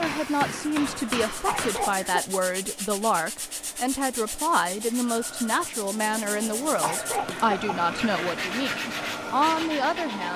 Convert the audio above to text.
had not seemed to be affected by that word, the lark, and had replied in the most natural manner in the world, "I do not know what you mean." On the other hand,